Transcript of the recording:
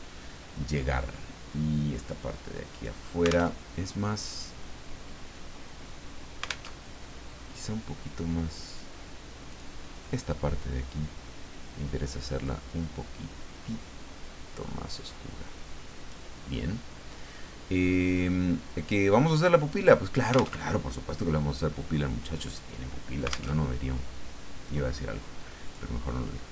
llegar. Y esta parte de aquí afuera es más, quizá un poquito más, esta parte de aquí me interesa hacerla un poquitito más oscura. Bien. ¿Que vamos a hacer la pupila? Pues claro, por supuesto que le vamos a hacer pupila, muchachos. Si tienen pupila, si no, no verían. Iba a decir algo, pero mejor no lo digo.